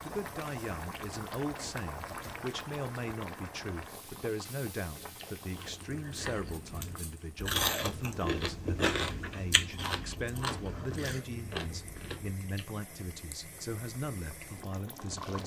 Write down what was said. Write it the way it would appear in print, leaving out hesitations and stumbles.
The good die young is an old saying which may or may not be true, but there is no doubt that the extreme cerebral type of individual often dies at a young age, expends what little energy he has in mental activities, so has none left for violent physical exertion.